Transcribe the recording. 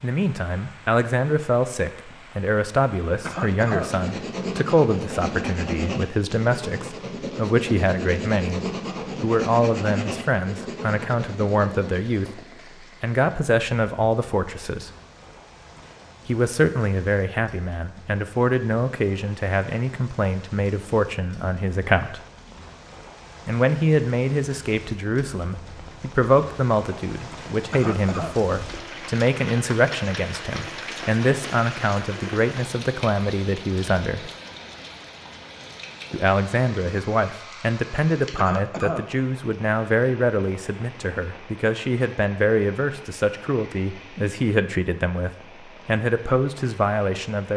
In the meantime, Alexandra fell sick, and Aristobulus, her younger son, took hold of this opportunity with his domestics, of which he had a great many, who were all of them his friends, on account of the warmth of their youth, and got possession of all the fortresses. He was certainly a very happy man, and afforded no occasion to have any complaint made of fortune on his account. And when he had made his escape to Jerusalem, he provoked the multitude, which hated him before, to make an insurrection against him, and this on account of the greatness of the calamity that he was under, to Alexandra his wife, and depended upon it that the Jews would now very readily submit to her, because she had been very averse to such cruelty as he had treated them with, and had opposed his violation of their